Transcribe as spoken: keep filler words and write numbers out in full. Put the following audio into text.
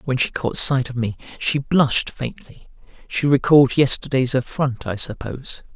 When she caught sight of me, she blushed faintly. She recalled yesterday's affront, I suppose.